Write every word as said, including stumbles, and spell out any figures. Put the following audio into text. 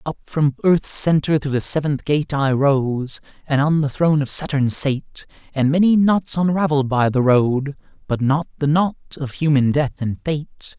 Up from Earth's centre through the seventh gate I rose, and on the throne of Saturn sate, and many knots unravelled by the road, but not the knot of human death and fate.